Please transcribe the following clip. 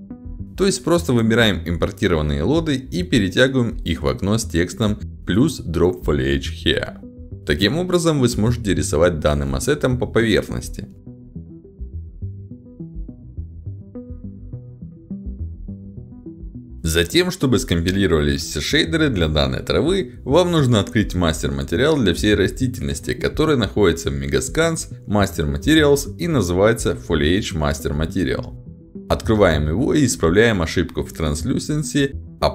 То есть просто выбираем импортированные лоды и перетягиваем их в окно с текстом плюс Drop Foliage Here. Таким образом вы сможете рисовать данным ассетом по поверхности. Затем, чтобы скомпилировались все шейдеры для данной травы, вам нужно открыть мастер-материал для всей растительности, который находится в Megascans, Master Materials и называется Foliage Master Material. Открываем его и исправляем ошибку в Translucency,